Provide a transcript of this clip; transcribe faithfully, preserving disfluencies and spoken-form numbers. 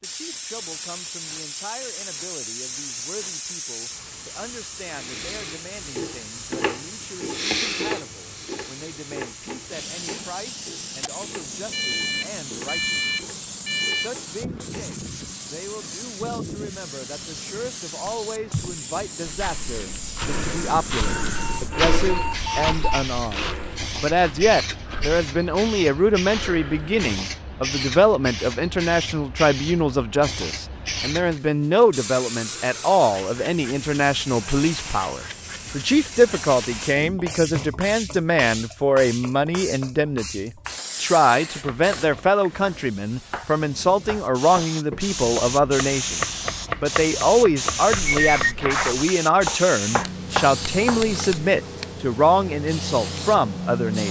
The chief trouble comes from the entire inability of these worthy people to understand that they are demanding things that are mutually incompatible when they demand peace at any price and also justice and righteousness. Such being the case, they will do well to remember that the surest of all ways to invite disaster is to be opulent, aggressive, and unarmed. But as yet, there has been only a rudimentary beginning of the development of international tribunals of justice, and there has been no development at all of any international police power. The chief difficulty came because of Japan's demand for a money indemnity. Try to prevent their fellow countrymen from insulting or wronging the people of other nations. But they always ardently advocate that we in our turn shall tamely submit to wrong and insult from other nations.